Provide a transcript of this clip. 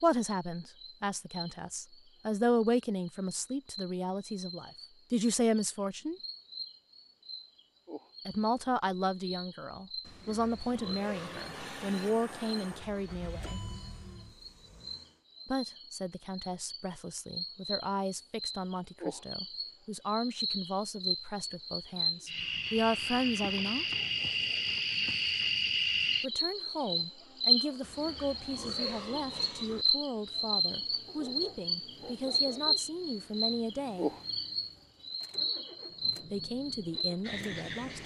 "What has happened?" asked the Countess, as though awakening from a sleep to the realities of life. "Did you say a misfortune?" "At Malta, I loved a young girl, was on the point of marrying her, when war came and carried me away." "But," said the Countess breathlessly, with her eyes fixed on Monte Cristo, whose arm she convulsively pressed with both hands, "we are friends, are we not? Return home, and give the 4 gold pieces you have left to your poor old father, who is weeping because he has not seen you for many a day." They came to the Inn of the Red Lobster.